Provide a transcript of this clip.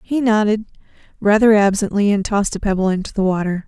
He nodded, rather absently, and tossed a pebble into the water.